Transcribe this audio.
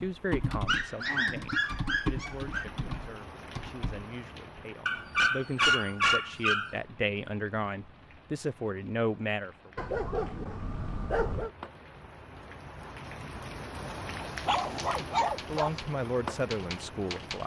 She was very calm and self-contained, but his words should observe that she was unusually pale, though considering what she had that day undergone, this afforded no matter for belonged to my Lord Sutherland's school of philosophy.